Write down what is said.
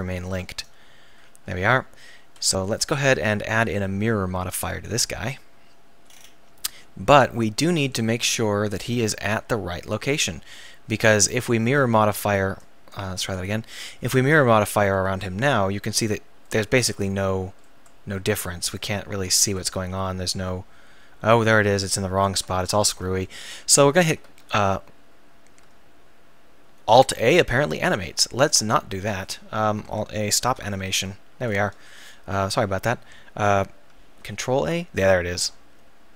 remain linked. There we are. So let's go ahead and add in a mirror modifier to this guy. But we do need to make sure that he is at the right location, because if we mirror modifier, let's try that again. If we mirror modifier around him now, you can see that there's basically no difference. We can't really see what's going on. There's no, oh, there it is. It's in the wrong spot. It's all screwy. So we're going to hit Alt-A apparently animates. Let's not do that. Alt-A, stop animation. There we are. Sorry about that. Control-A? Yeah, there it is.